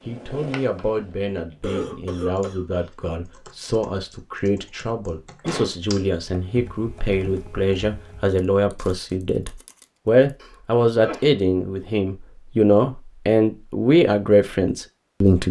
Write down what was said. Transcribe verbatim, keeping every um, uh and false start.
He told me about Bernard being in love with that girl so as to create trouble. This was Julius, and he grew pale with pleasure as the lawyer proceeded. Well, I was at Eden with him, you know, and we are great friends.